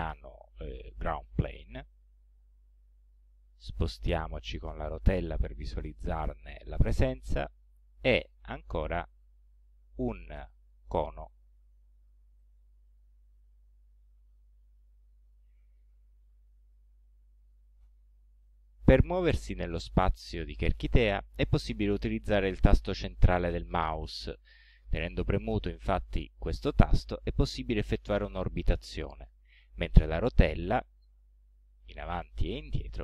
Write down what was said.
piano ground plane. Spostiamoci con la rotella per visualizzarne la presenza e ancora un cono. Per muoversi nello spazio di Cherchitea è possibile utilizzare il tasto centrale del mouse. Tenendo premuto infatti questo tasto è possibile effettuare un'orbitazione, mentre la rotella, in avanti e indietro,